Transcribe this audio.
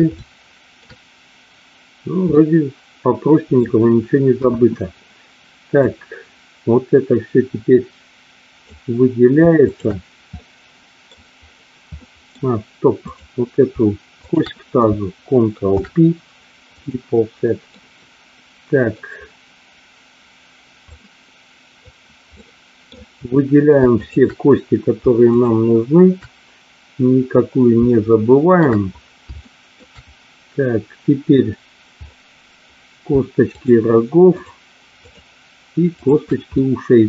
Ну, вроде по простенькому ничего не забыто. Так, вот это все теперь выделяется. Стоп. Вот эту ось к тазу Ctrl-P и Set. Так. Выделяем все кости, которые нам нужны. Никакую не забываем. Так, теперь косточки рогов и косточки ушей.